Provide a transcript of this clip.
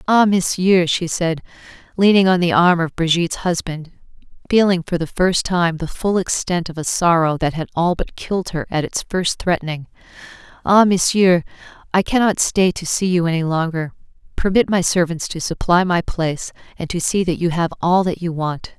"Ah, monsieur," she said, leaning on the arm of Brigitte's husband, feeling for the first time the full extent of a sorrow that had all but killed her at its first threatening. "Ah, monsieur, I cannot stay to see you any longer. Permit my servants to supply my place and to see that you have all that you want."